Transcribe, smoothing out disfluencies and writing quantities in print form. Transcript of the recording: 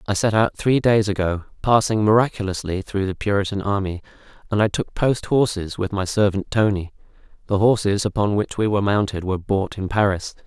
I set out 3 days ago, passing miraculously through the Puritan army, and I took post horses with my servant Tony. The horses upon which we were mounted were bought in Paris,